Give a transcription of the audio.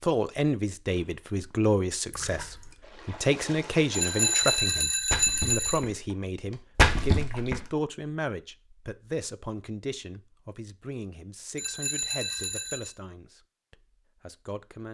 Thor envies David for his glorious success and takes an occasion of entrapping him on the promise he made him of giving him his daughter in marriage, but this upon condition of his bringing him 600 heads of the Philistines, as God commanded.